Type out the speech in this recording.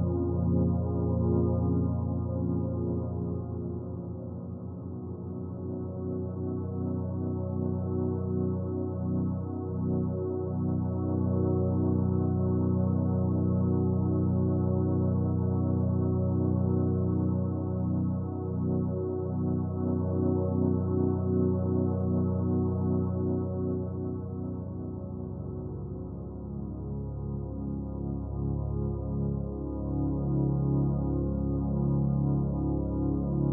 (no speech)